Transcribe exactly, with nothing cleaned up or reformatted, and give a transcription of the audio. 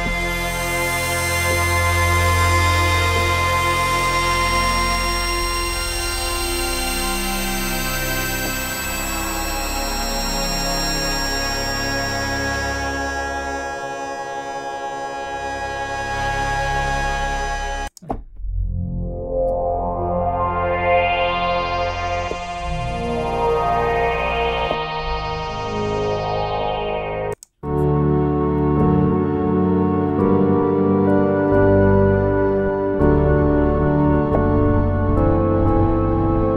(no speech)